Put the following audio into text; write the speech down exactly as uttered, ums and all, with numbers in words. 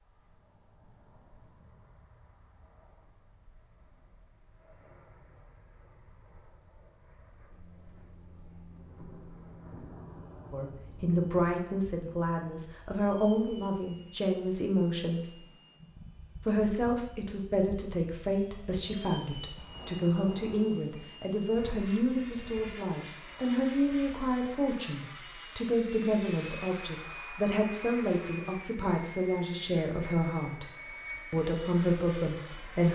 Or in the brightness and gladness of her own loving, generous emotions. For herself it was better to take fate as she found it, to go home to England and devote her newly restored life and her newly acquired fortune to those benevolent objects that had so lately occupied Solange's share of her heart, poured upon her bosom and